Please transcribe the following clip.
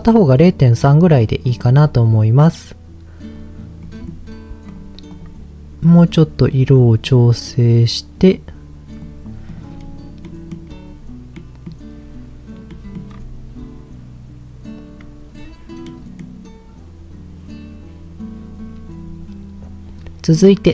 た方が 0.3 ぐらいでいいかなと思います。もうちょっと色を調整して、続いて